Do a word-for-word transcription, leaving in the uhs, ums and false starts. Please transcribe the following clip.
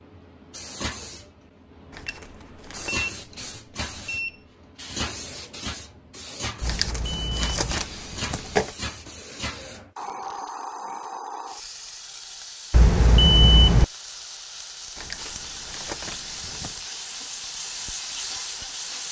(no speech)